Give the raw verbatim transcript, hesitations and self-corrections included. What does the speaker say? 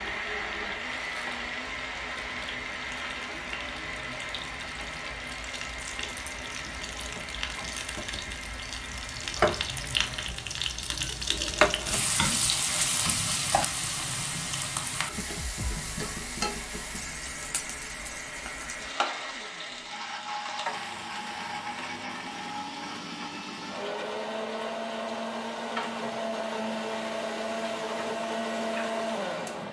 (no speech)